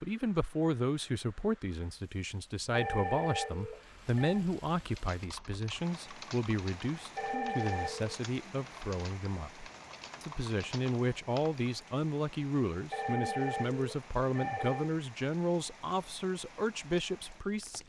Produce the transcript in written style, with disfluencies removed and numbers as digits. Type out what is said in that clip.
But even before those who support these institutions decide to abolish them, the men who occupy these positions will be reduced to the necessity of throwing them up. It's a position in which all these unlucky rulers, ministers, members of parliament, governors, generals, officers, archbishops, priests,